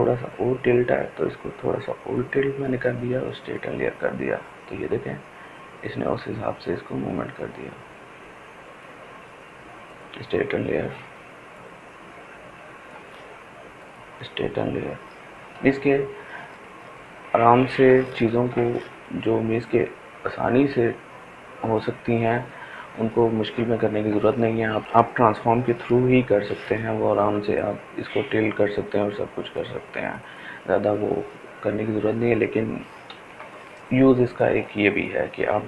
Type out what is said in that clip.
थोड़ा सा और टिल्ट है तो इसको थोड़ा सा और टिल्ट मैंने कर दिया और स्ट्रेट एंड लेयर कर दिया। तो ये देखें इसने उस हिसाब से इसको मूवमेंट कर दिया, straight and layer, straight and layer. इसके आराम से चीज़ों को जो मीन्स के आसानी से हो सकती हैं उनको मुश्किल में करने की ज़रूरत नहीं है। आप ट्रांसफॉर्म के थ्रू ही कर सकते हैं, वो आराम से आप इसको टिल्ट कर सकते हैं और सब कुछ कर सकते हैं, ज़्यादा वो करने की ज़रूरत नहीं है। लेकिन यूज़ इसका एक ये भी है कि आप